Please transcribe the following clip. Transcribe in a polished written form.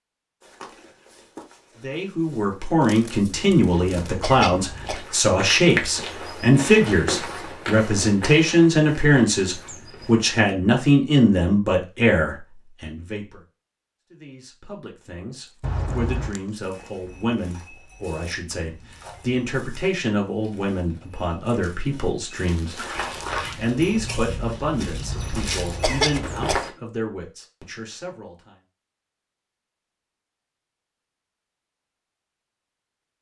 They who were poring continually at the clouds saw shapes and figures, representations and appearances which had nothing in them but air and vapor. To these public things were the dreams of old women, or I should say, the interpretation of old women upon other people's dreams. And these put abundance of people even out of their wits, which are several times.